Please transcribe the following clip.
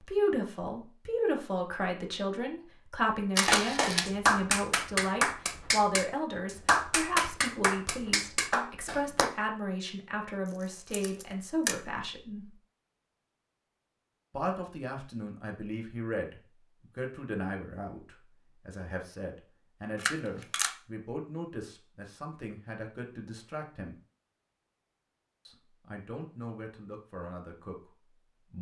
"Beautiful, beautiful!" cried the children, clapping their hands and dancing about with delight, while their elders, perhaps equally pleased, expressed their admiration after a more staid and sober fashion. Part of the afternoon, I believe, he read. Gertrude and I were out, as I have said, and at dinner we both noticed that something had occurred to distract him. I don't know where to look for another cook.